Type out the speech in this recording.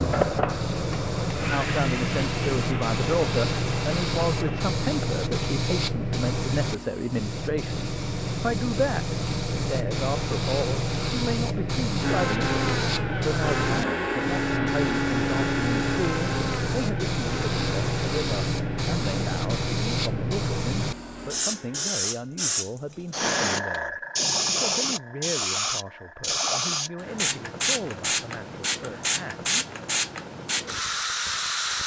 Outstanding a sensibility by the daughter, and it was with some temper that she hastened to make the necessary ministration. "I do that," she said, after a pause. "You may not be pleased, I believe." For now the Marys had not come home from the afternoon school. They had received a visit from the river, and they now seemed, from the look of him, that something very unusual had been happening there. "Was any really impartial person who knew anything at all about the matter first hand?"